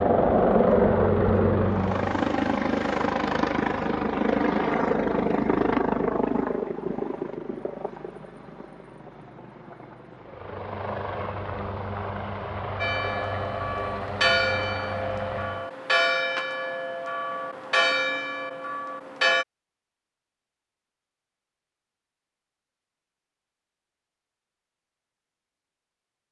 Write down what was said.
(no speech)